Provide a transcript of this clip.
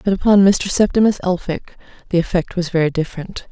But upon Mr. Septimus Elphick the effect was very different.